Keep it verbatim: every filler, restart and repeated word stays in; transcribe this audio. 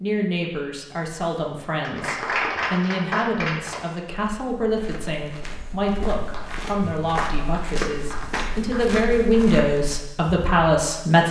Near neighbors are seldom friends, and the inhabitants of the Castle Berlifitzing might look from their lofty buttresses into the very windows of the Palace Metz